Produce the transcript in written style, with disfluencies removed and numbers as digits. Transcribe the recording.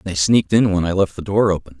They sneaked in when I left the door open.